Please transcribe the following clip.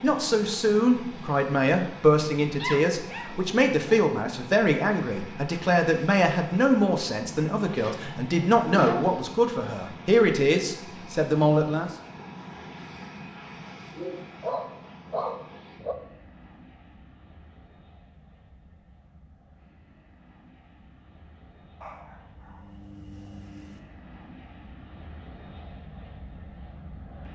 "Not so soon," cried Maya, bursting into tears, which made the field mouse very angry, and declared that Maya had no more sense than other girls, and did not know what was good for her. "Here it is," said the mole at last.